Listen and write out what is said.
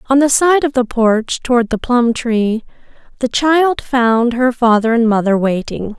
On the side of the porch toward the plum tree, the child found her father and mother waiting.